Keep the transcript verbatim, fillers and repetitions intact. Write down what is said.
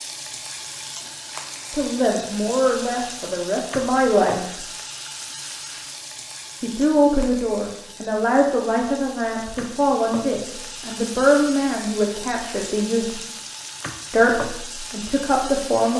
to live more or less for the rest of my life. He threw open the door and allowed the light of the lamp to fall on Dick and the burly man who had captured the youth. Dirk and took up the form